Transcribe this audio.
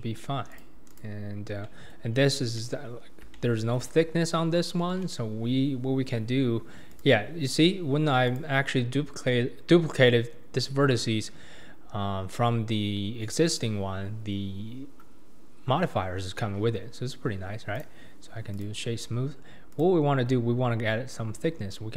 be fine. And this is there's no thickness on this one, so what we can do, yeah, you see when I actually duplicated this vertices from the existing one, the modifiers is coming with it, so it's pretty nice, right? So I can do shade smooth. What we want to do, we want to add some thickness. We